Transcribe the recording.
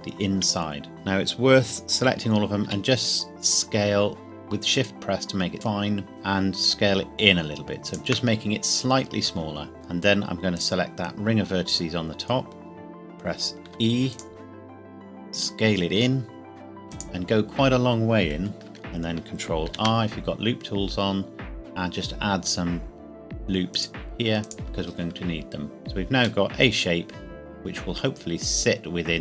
the inside. Now it's worth selecting all of them and just scale with shift press to make it fine and scale it in a little bit, so just making it slightly smaller. And then I'm going to select that ring of vertices on the top, press E, scale it in and go quite a long way in, and then Control R if you've got loop tools on, and just add some loops here because we're going to need them. So we've now got a shape which will hopefully sit within